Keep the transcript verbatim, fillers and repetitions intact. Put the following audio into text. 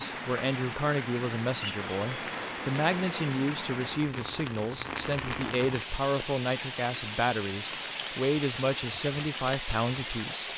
where Andrew Carnegie was a messenger boy, the magnets in use to receive the signals sent with the aid of powerful nitric acid batteries weighed as much as seventy-five pounds apiece.